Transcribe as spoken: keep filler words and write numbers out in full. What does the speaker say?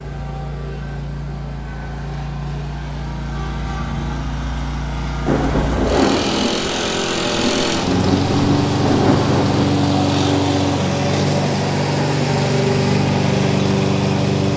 (no speech)